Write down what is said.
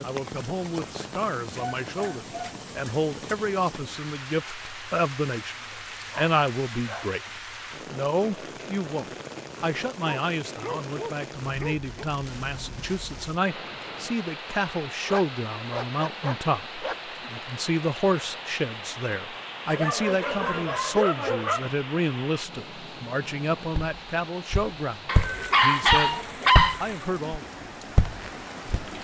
I will come home with scars on my shoulders and hold every office in the gift of the nation. And I will be great. No, you won't. I shut my eyes now and look back to my native town in Massachusetts, and I see the cattle showground on the mountain top. I can see the horse sheds there. I can see that company of soldiers that had re-enlisted marching up on that cattle showground. He said, I have heard all